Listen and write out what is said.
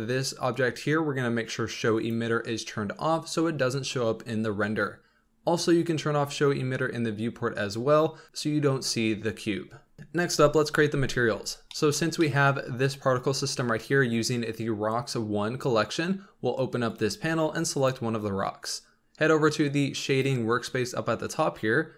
This object here, we're going to make sure show emitter is turned off so it doesn't show up in the render. Also, you can turn off show emitter in the viewport as well so you don't see the cube. Next up, let's create the materials. So since we have this particle system right here using the rocks 1 collection, we'll open up this panel and select one of the rocks. Head over to the shading workspace up at the top here